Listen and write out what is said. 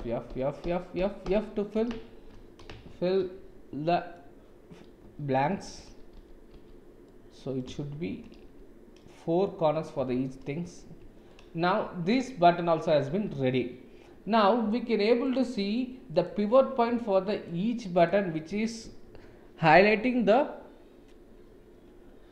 to fill the blanks. So it should be 4 corners for the each things. Now this button also has been ready. Now we can able to see the pivot point for the each button, which is highlighting the